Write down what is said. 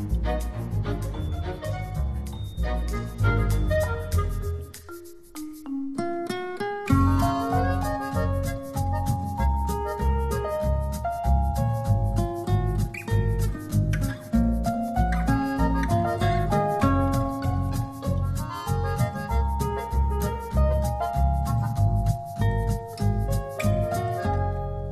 (no speech)